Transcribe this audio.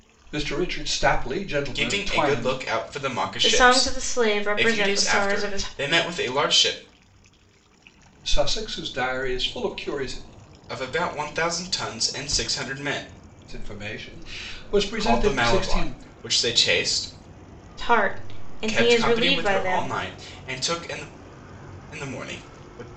Mr. Richard Stapley, gentleman, keeping a good look out for the Maka ships. The songs of the slave represent the stars of his... They met with a large ship, Sussex, whose diary is full of curiosities, of about 1,000 tons and 600 men. This information was presented called the Malabar, which they chased, Tart, and he is relieved by them all night, and took in the morning.